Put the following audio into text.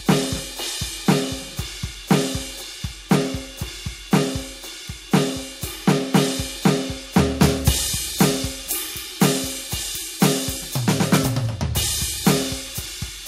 (no speech)